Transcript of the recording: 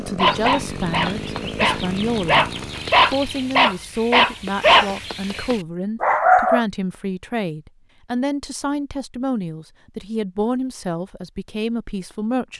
to the jealous Spaniards of Hispaniola, forcing them with sword, matchlock, and culverin to grant him free trade, and then to sign testimonials that he had borne himself as became a peaceful merchant,